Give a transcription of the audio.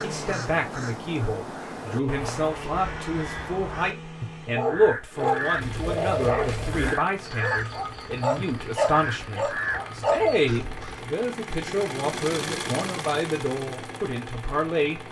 He stepped back from the keyhole, drew himself up to his full height, and looked from one to another of the three bystanders in mute astonishment. "Stay! There's a pitcher of water in the corner by the door," put into parley